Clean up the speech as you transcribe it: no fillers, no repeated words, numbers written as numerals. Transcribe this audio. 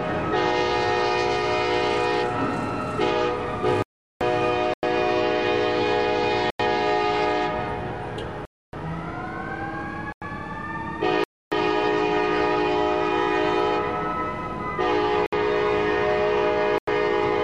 (no speech)